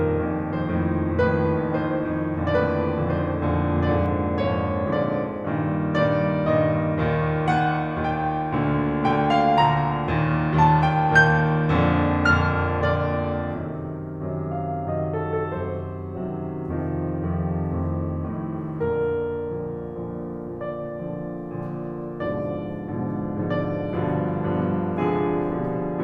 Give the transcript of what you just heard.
(no speech)